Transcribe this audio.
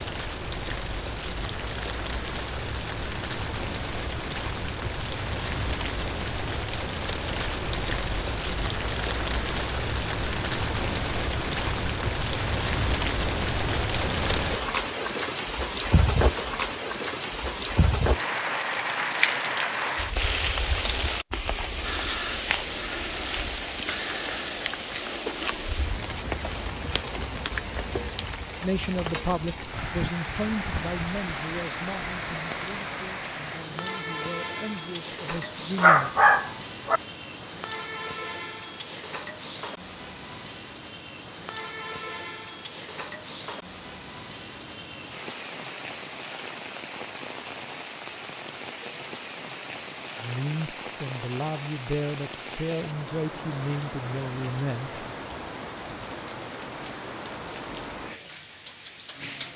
Nation of the Public was inflamed by men who were smart and ridicule and by men who were envious of his renown. Me, from the love you bear that fair and great humanity nobly meant,